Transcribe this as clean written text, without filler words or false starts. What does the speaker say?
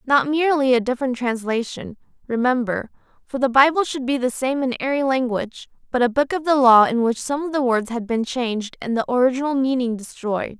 not merely a different translation. Remember, for the Bible should be the same in every language, but a book of the law in which some of the words had been changed and the original meaning destroyed.